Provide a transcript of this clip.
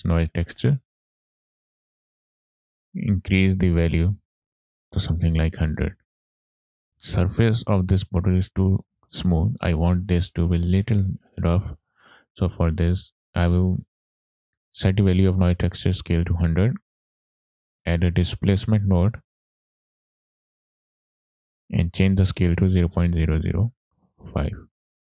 noise texture, increase the value to something like 100. Surface of this bottle is too smooth. I want this to be little rough. So for this, I will set the value of noise texture scale to 100. Add a displacement node and change the scale to 0.005.